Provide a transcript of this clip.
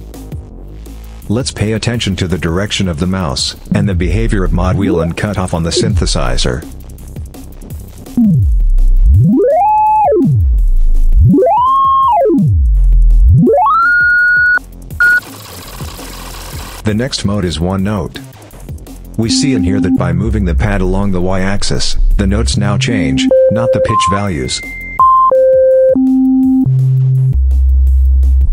Let's pay attention to the direction of the mouse, and the behavior of mod wheel and cutoff on the synthesizer. The next mode is one note. We see and hear that by moving the pad along the y-axis, the notes now change, not the pitch values.